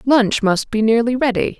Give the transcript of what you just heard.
Lunch must be nearly ready.